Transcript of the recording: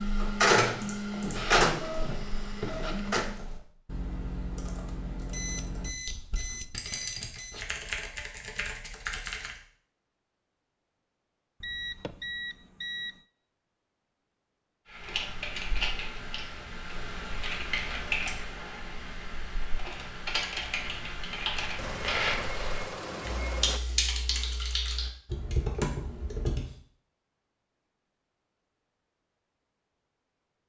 (no speech)